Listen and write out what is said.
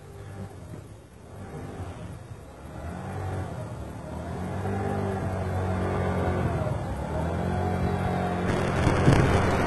(no speech)